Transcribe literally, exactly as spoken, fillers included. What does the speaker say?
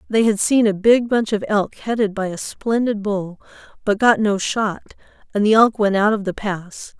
They had seen a big bunch of elk headed by a splendid bull, but got no shot, and the elk went out of the pass.